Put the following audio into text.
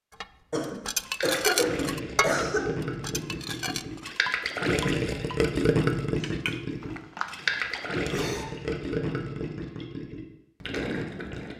(no speech)